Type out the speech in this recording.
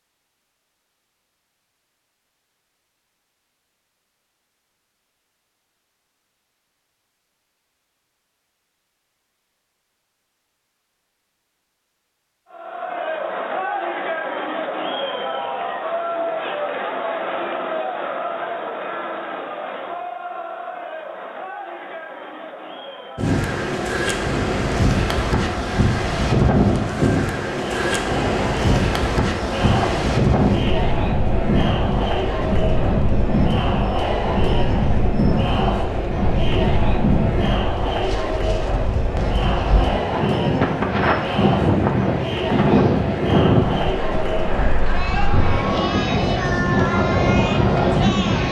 (no speech)